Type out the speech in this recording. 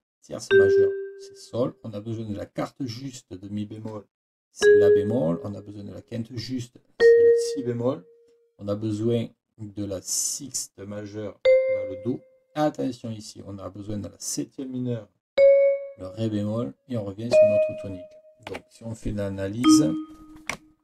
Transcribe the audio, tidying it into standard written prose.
tierce majeure, c'est Sol. On a besoin de la quarte juste de Mi bémol, c'est La bémol. On a besoin de la quinte juste, c'est le Si bémol. On a besoin de la sixte majeure, on a le Do. Attention ici, on a besoin de la septième mineure, le Ré bémol, et on revient sur notre tonique. Donc si on fait l'analyse,